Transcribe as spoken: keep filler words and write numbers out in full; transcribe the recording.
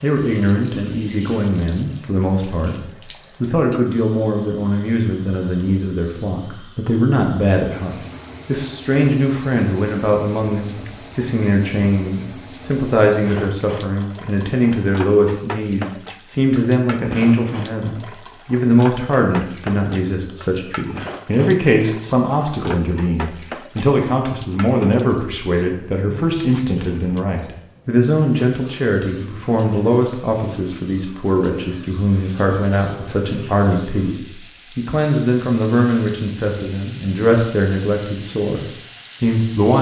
They were ignorant and easygoing men, for the most part, who thought a good deal more of their own amusement than of the needs of their flock, but they were not bad at heart. This strange new friend who went about among them, kissing their chains, sympathizing with their sufferings, and attending to their lowest needs, seemed to them like an angel from heaven. Even the most hardened could not resist such treatment. In every case, some obstacle intervened, until the Countess was more than ever persuaded that her first instinct had been right. With his own gentle charity, he performed the lowest offices for these poor wretches to whom his heart went out with such an ardent pity. He cleansed them from the vermin which infested them, and dressed their neglected sores. He, the one